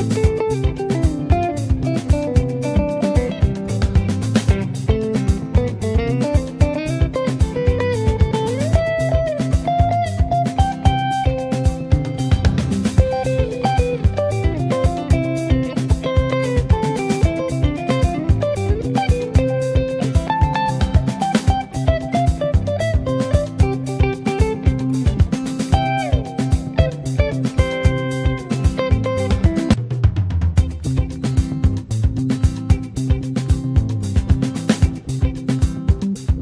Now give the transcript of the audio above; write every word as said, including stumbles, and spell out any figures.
(no speech)